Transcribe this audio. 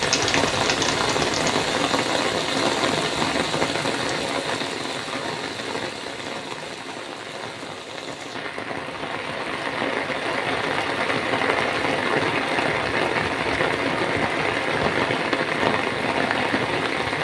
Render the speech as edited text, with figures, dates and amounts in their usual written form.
(no speech)